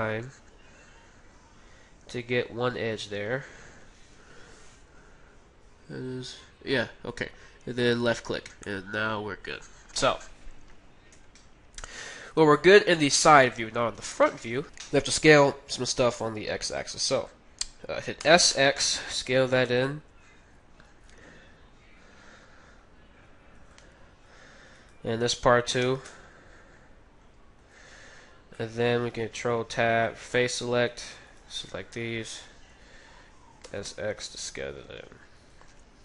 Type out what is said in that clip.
to get one edge there. Yeah, okay. And then left click, and now we're good. So, well, we're good in the side view. Now in the front view, we have to scale some stuff on the x-axis. So, hit SX, scale that in. And this part too. And then we can Control Tab, face select these, SX to scale it in.